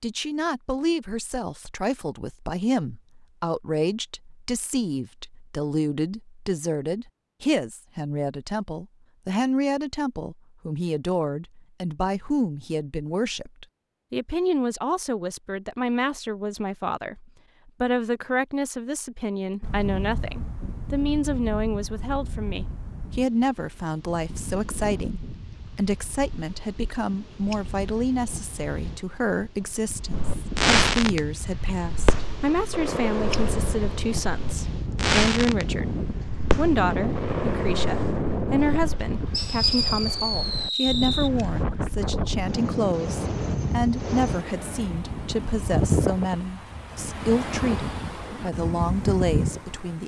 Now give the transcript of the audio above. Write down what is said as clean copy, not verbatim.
Did she not believe herself trifled with by him, outraged, deceived, deluded, deserted? His Henrietta Temple, the Henrietta Temple whom he adored and by whom he had been worshipped. The opinion was also whispered that my master was my father, but of the correctness of this opinion I know nothing. The means of knowing was withheld from me. He had never found life so exciting, and excitement had become more vitally necessary to her existence as the years had passed. My master's family consisted of 2 sons, Andrew and Richard, 1 daughter, Lucretia, and her husband, Captain Thomas Hall. She had never worn such enchanting clothes, and never had seemed to possess so many. Ill-treated by the long delays between the